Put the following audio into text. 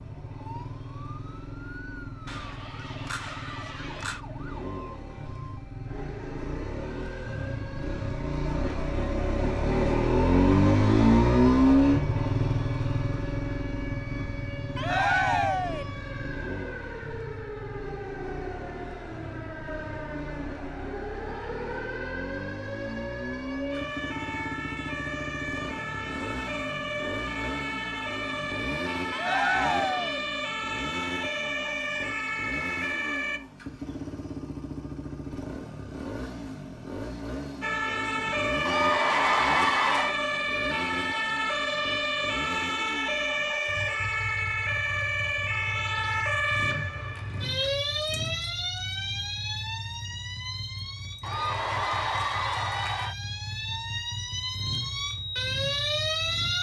(no speech)